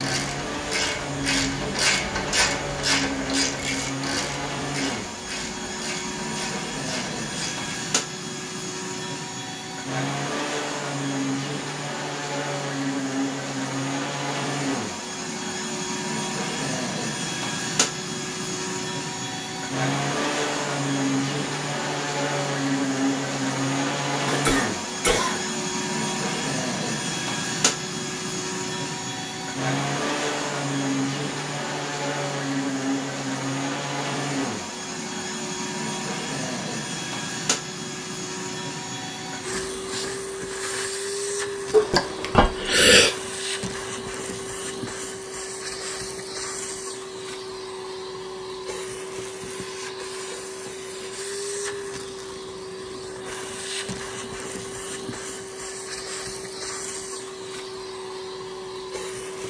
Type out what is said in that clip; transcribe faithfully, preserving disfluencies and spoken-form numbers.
(no speech)